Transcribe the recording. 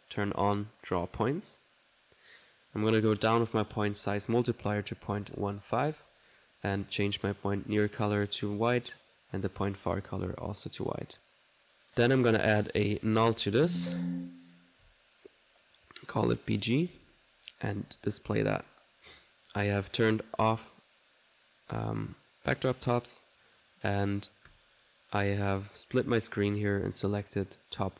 turn on draw points. I'm going to go down with my point size multiplier to 0.15 and change my point near color to white and the point far color also to white. Then I'm going to add a null to this, call it BG, and display that. I have turned off backdrop tops, and I have split my screen here and selected top